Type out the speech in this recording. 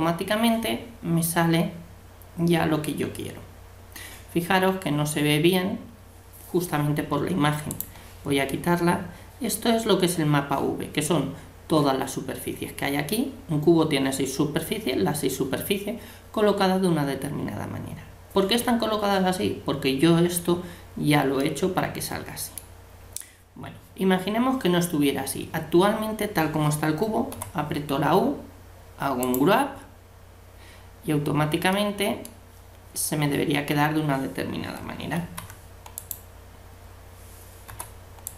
automáticamente me sale ya lo que yo quiero. Fijaros que no se ve bien justamente por la imagen. Voy a quitarla. Esto es lo que es el mapa V, que son todas las superficies que hay aquí. Un cubo tiene 6 superficies, las 6 superficies colocadas de una determinada manera. ¿Por qué están colocadas así? Porque yo esto ya lo he hecho para que salga así. Bueno, imaginemos que no estuviera así. Actualmente, tal como está el cubo, aprieto la U, hago un grab y automáticamente se me debería quedar de una determinada manera.